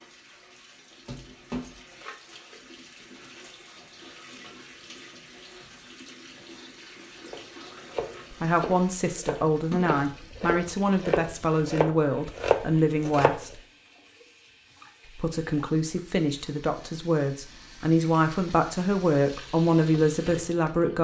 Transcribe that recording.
I have one sister older than I, married to one of the best fellows in the world, and living west," put a conclusive finish to the doctor's words, and his wife went back to her work on one of Elizabeth's elaborate